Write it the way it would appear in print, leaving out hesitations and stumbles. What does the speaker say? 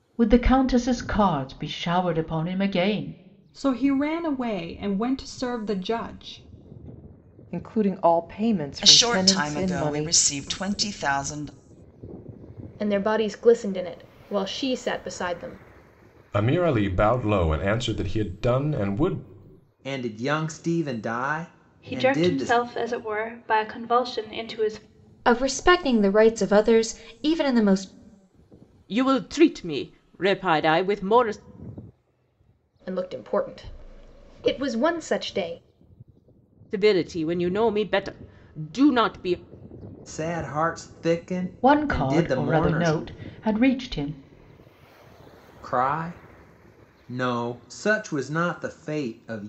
would the Countess's cards be showered upon him again? So he ran away and went to serve the judge, including all payments from tenants in money. A short time ago, we received 20,000. And their bodies glistened in it, while she sat beside them. Amir Ali bowed low and answered that he had done and would. And did young Stephen die? He jerked himself, as it were, by a convulsion into his... Of respecting the rights of others, even in the most... You will treat me, replied I, with more... And looked important. It was one such day. Civility when you know me better. Do not be... Sad hearts thicken. One card, or rather note, had reached him. Cry? No, such was not the fate of